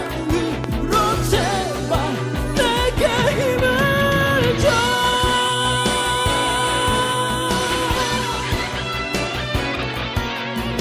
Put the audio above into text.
(no speech)